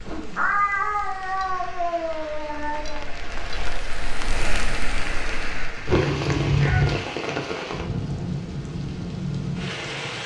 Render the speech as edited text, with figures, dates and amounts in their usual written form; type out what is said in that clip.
(no speech)